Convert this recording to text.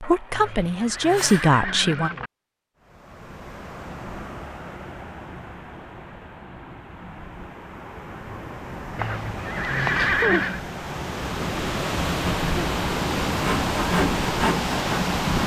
What company has Josie got, she wondered.